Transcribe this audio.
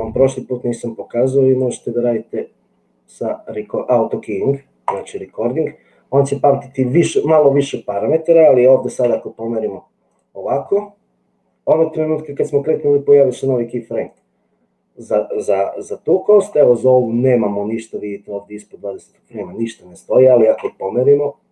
Prošli put nisam pokazao i možete da radite sa AutoKeying, znači recording. On će pamtiti malo više parametara, ali ovde sad ako pomerimo ovako, onog trenutka kad smo kliknuli pojavio se novi keyframe. Za tu kost, evo za ovu nemamo ništa, vidite ovde ispod 20 frame ništa ne stoji, ali ako pomerimo,